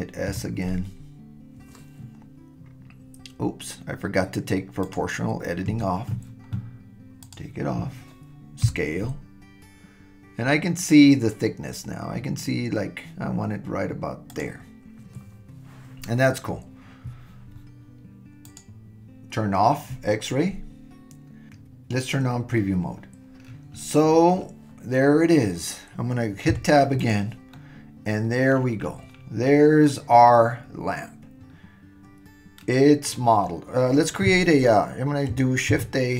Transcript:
Hit S again. Oops, I forgot to take proportional editing off. Take it off. Scale. And I can see the thickness now. I can see, like, I want it right about there. And that's cool. Turn off X-ray. Let's turn on preview mode. So there it is. I'm gonna hit tab again, and there we go. There's our lamp. It's modeled. Let's create a, I'm gonna do Shift A